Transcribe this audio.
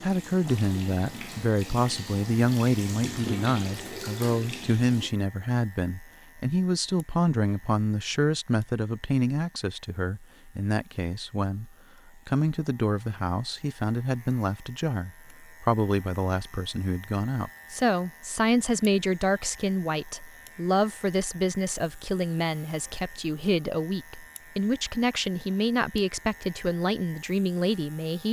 It had occurred to him that, very possibly, the young lady might be denied, although to him she never had been, and he was still pondering upon the surest method of obtaining access to her in that case when, coming to the door of the house, he found it had been left ajar, probably by the last person who had gone out. So, science has made your dark skin white. Love for this business of killing men has kept you hid a week. In which connection he may not be expected to enlighten the dreaming lady, may he?